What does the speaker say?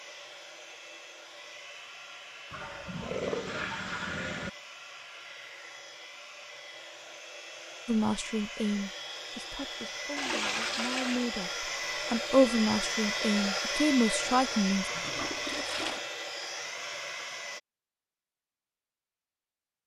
Overmastering aim. His touch was always now made up. An overmastering aim became most strikingly.